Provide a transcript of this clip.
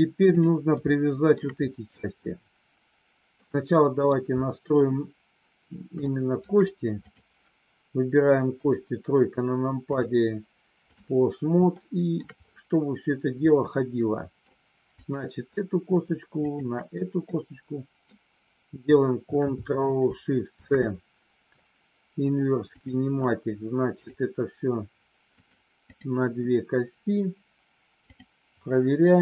Теперь нужно привязать вот эти части. Сначала давайте настроим именно кости. Выбираем кости, тройка на нампаде по смот, и чтобы все это дело ходило. Значит, эту косточку на эту косточку делаем Ctrl-Shift-C. Инверс кинематик. Значит, это все на 2 кости. Проверяем.